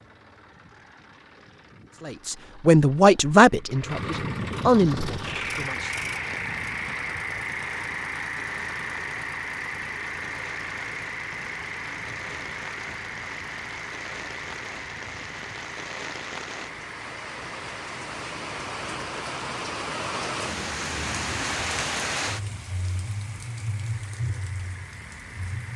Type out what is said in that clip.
Slates when the White Rabbit interrupted unimportant demonstration.